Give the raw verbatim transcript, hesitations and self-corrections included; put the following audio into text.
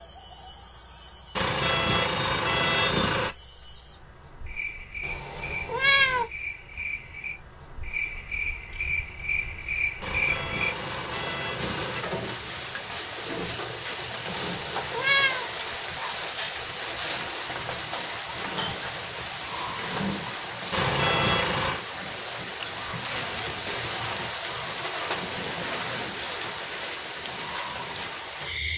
(no speech)